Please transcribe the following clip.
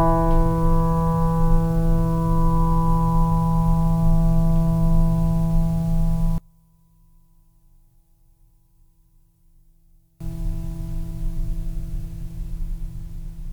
(no speech)